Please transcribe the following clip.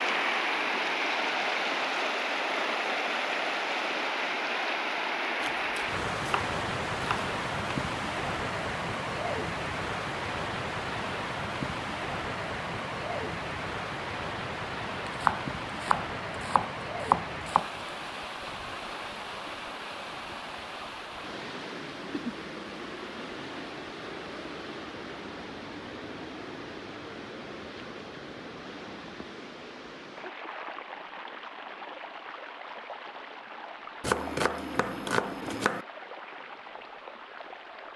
(no speech)